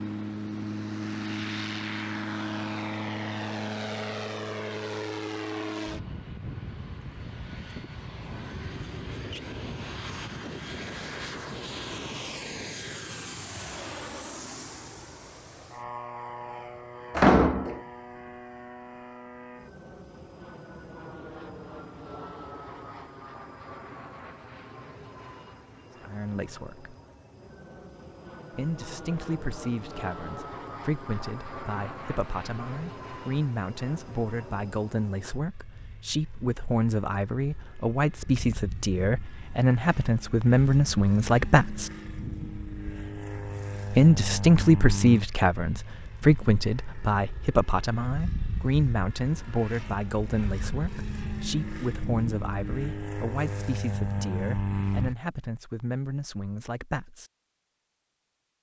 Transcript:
Iron Lacework. Indistinctly perceived caverns, frequented by hippopotami, green mountains bordered by golden lacework, sheep with horns of ivory, a white species of deer, and inhabitants with membranous wings like bats. Indistinctly perceived caverns, frequented by hippopotami, green mountains bordered by golden lacework, sheep with horns of ivory, a white species of deer, and inhabitants with membranous wings like bats.